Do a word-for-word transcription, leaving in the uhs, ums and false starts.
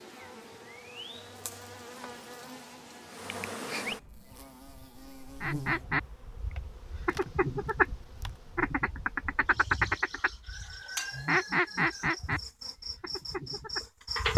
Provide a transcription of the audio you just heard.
(no speech)